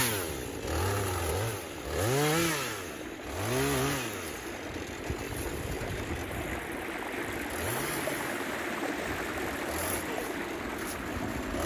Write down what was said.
(no speech)